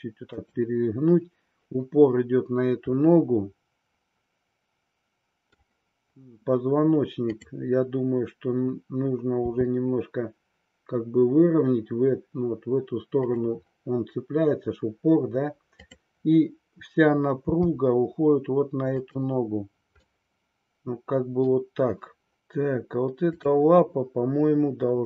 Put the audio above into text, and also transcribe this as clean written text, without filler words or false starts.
чуть вот так перевернуть. Упор идет на эту ногу. Позвоночник, я думаю, что нужно уже немножко как бы выровнять. Вот в эту сторону он цепляется, что упор, да. И вся напруга уходит вот на эту ногу. Ну, как бы вот так. Так, а вот эта лапа, по-моему, должна